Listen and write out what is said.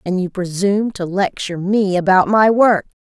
and you presume to lecture me about my work.